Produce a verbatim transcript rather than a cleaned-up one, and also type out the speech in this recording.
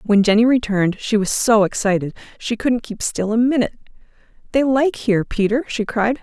When Jenny returned, she was so excited she couldn't keep still a minute. "They like here, Peter," she cried.